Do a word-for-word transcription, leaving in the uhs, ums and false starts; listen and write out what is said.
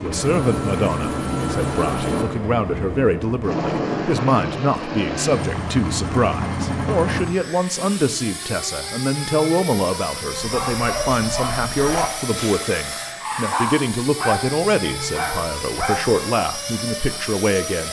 "Your servant, Madonna," said Bragi, looking round at her very deliberately, his mind not being subject to surprise. Nor should he at once undeceive Tessa, and then tell Romola about her, so that they might find some happier lot for the poor thing. "Now, beginning to look like it already," said Pyro, with a short laugh, moving the picture away again.